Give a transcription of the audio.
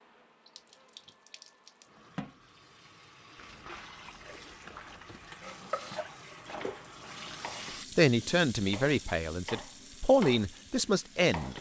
Then he turned to me very pale and said, "Pauline, this must end.